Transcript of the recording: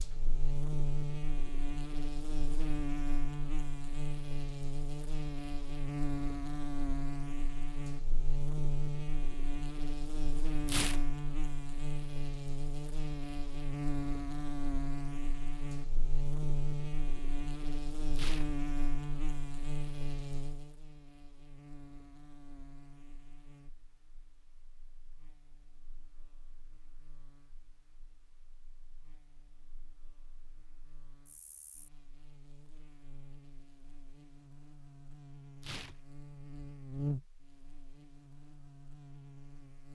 (no speech)